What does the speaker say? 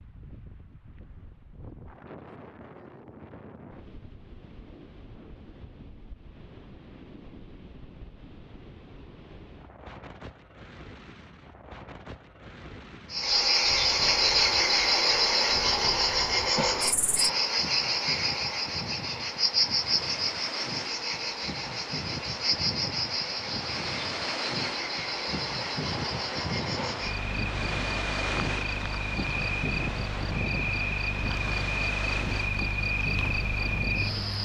(no speech)